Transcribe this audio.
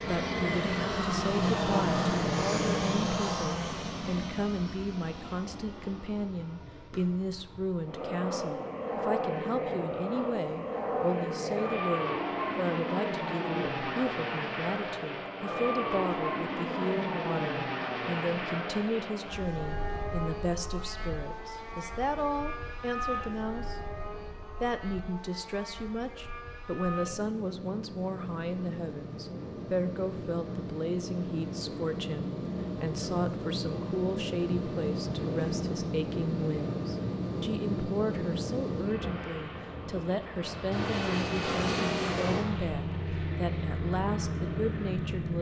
but you would have to say goodbye to all your own people and come and be my constant companion in this ruined castle. If I can help you in any way, only say the word, for I would like to give you a proof of my gratitude." He filled a bottle with the healing water, and then continued his journey in the best of spirits. "Is that all?" answered the mouse. "That needn't distress you much." But when the sun was once more high in the heavens, Ferko felt the blazing heat scorch him, and sought for some cool, shady place to rest his aching limbs. She implored her so urgently to let her spend the night with her in the golden bed, that at last the good-natured